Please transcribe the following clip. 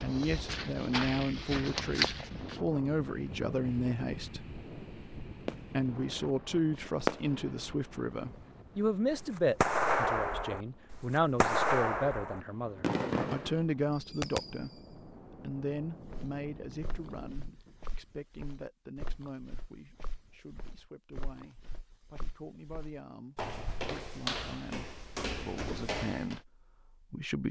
and yet they were now in full retreat, falling over each other in their haste. And we saw two thrust into the swift river. "You have missed a bit," interrupts Jane, who now knows the story better than her mother. I turned aghast to the doctor, and then made as if to run, expecting that the next moment we should be swept away. But he caught me by the arm, just like iron, the ball was at hand. We should be